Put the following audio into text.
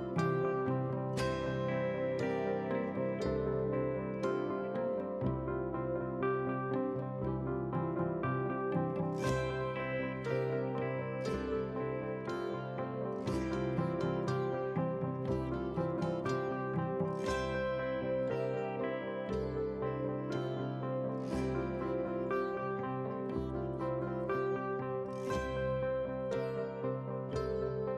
(no speech)